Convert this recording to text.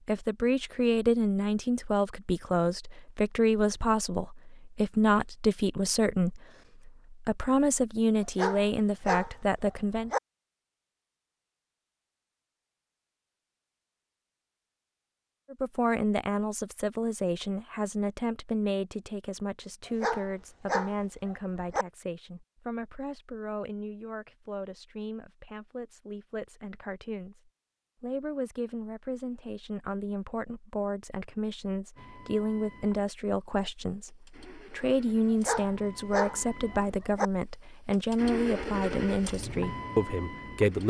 If the breach created in 1912 could be closed, victory was possible. If not, defeat was certain. A promise of unity lay in the fact that the convention before in the annals of civilization has an attempt been made to take as much as 2/3 of a man's income by taxation. From a press bureau in New York flowed a stream of pamphlets, leaflets, and cartoons. Labor was given representation on the important boards and commissions dealing with industrial questions. Trade union standards were accepted by the government and generally applied in industry. Of him gave the